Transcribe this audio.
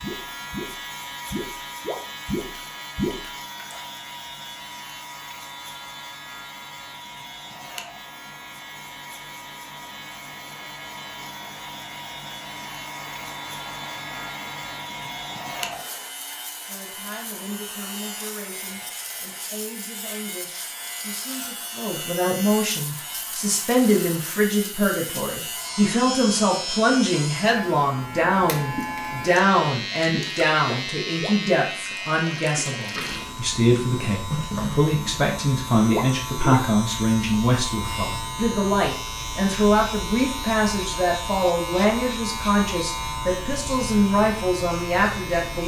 Indeterminate duration, an age of anguish, he seemed to float without motion, suspended in frigid purgatory. He felt himself plunging headlong down, down, and down to inky depths unguessable. He steered for the cape, fully expecting to find the edge of the pack ice ranging westward from it. Through the light, and throughout the brief passage that followed, Lanyard was conscious that pistols and rifles on the afterdeck